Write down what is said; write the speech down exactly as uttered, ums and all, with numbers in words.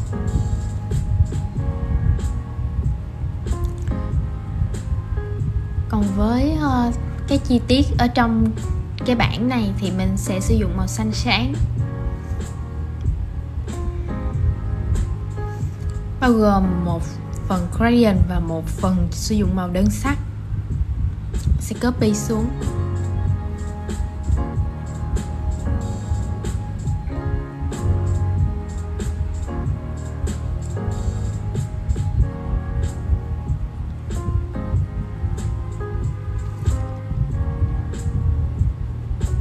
Còn với uh, cái chi tiết ở trong cái bảng này thì mình sẽ sử dụng màu xanh sáng, bao gồm một phần gradient và một phần sử dụng màu đơn sắc. Sẽ copy xuống.